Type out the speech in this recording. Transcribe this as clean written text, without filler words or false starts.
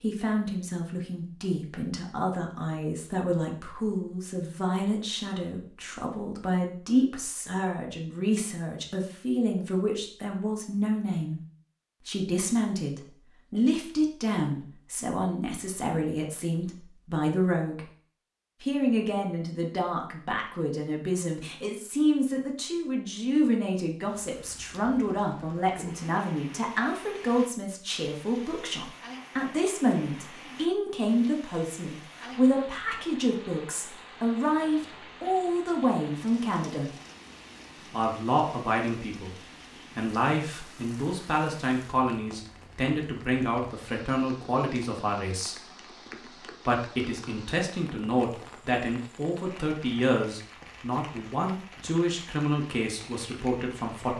He found himself looking deep into other eyes that were like pools of violet shadow, troubled by a deep surge and resurge of feeling for which there was no name. She dismounted, lifted down, so unnecessarily it seemed, by the rogue. Peering again into the dark backward and abysm, it seems that the two rejuvenated gossips trundled up on Lexington Avenue to Alfred Goldsmith's cheerful bookshop. At this moment, in came the postman with a package of books, arrived all the way from Canada. Are law-abiding people, and life in those Palestine colonies tended to bring out the fraternal qualities of our race. But it is interesting to note that in over 30 years, not one Jewish criminal case was reported from 40